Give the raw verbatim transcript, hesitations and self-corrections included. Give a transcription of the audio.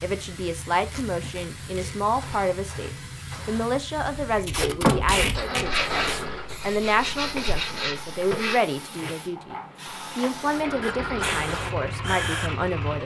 if it should be a slight commotion in a small part of a state. The militia of the residue would be adequate to its effect, and the national presumption is that they would be ready to do their duty. The employment of a different kind of force might become unavoidable.